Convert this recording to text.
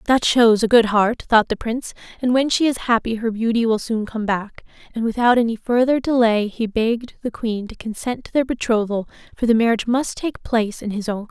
"That shows a good heart," thought the prince, "and when she is happy her beauty will soon come back." And without any further delay he begged the queen to consent to their betrothal, for the marriage must take place in his own